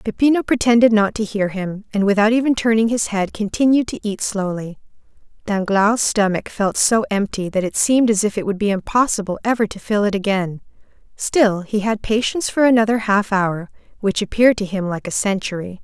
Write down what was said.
Peppino pretended not to hear him, and without even turning his head, continued to eat slowly. Danglars' stomach felt so empty that it seemed as if it would be impossible ever to fill it again. Still, he had patience for another half hour, which appeared to him like a century.